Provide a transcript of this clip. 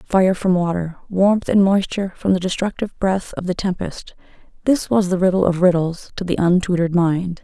Fire from water, warmth and moisture from the destructive breath of the tempest. This was the riddle of riddles to the untutored mind.